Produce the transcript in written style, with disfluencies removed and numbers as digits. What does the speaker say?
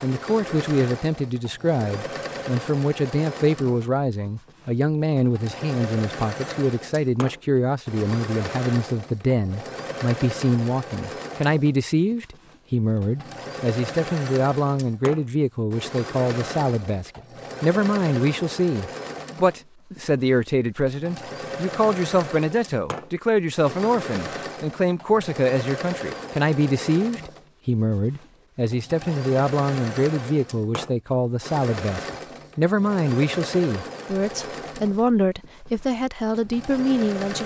In the court which we have attempted to describe, and from which a damp vapor was rising, a young man with his hands in his pockets, who had excited much curiosity among the inhabitants of the den, might be seen walking. "Can I be deceived?" he murmured, as he stepped into the oblong and grated vehicle which they call the salad basket. "Never mind, we shall see." "But," said the irritated president, "you called yourself Benedetto, declared yourself an orphan, and claimed Corsica as your country." "Can I be deceived?" he murmured, as he stepped into the oblong and grated vehicle which they call the salad basket. "Never mind, we shall see." Words, and wondered if they had held a deeper meaning than she